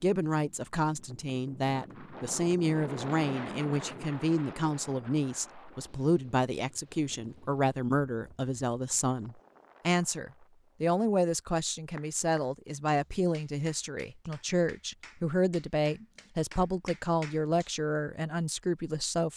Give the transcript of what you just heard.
Gibbon writes of Constantine that the same year of his reign in which he convened the Council of Nice was polluted by the execution, or rather murder, of his eldest son. Answer. The only way this question can be settled is by appealing to history. The Church, who heard the debate, has publicly called your lecturer an unscrupulous